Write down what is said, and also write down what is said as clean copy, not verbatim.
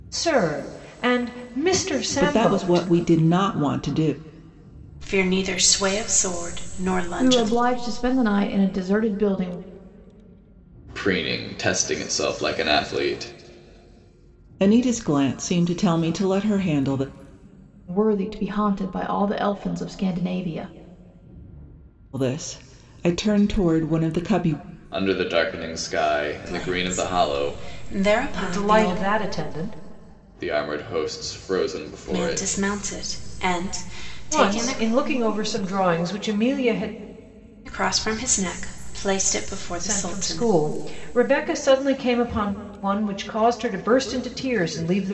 Sir, and Mr. Sambo... But that was what we did not want to do. Fear neither sway of sword nor lunge. We were obliged to spend the night in a deserted building. Preening, testing itself like an athlete. Anita's glance seemed to tell me to let her handle the... Worthy to be haunted by all the elfins of Scandinavia. This, I turned toward one of the cubby... Under the darkening sky and the green of the hollow. Thereupon the light of that attendant. The armored hosts frozen before it. Dismounted, and, in looking over some drawings which Amelia had... across from his neck, placed it before the Sultan. From school, Rebecca suddenly came upon one which caused her to burst into tears and leave the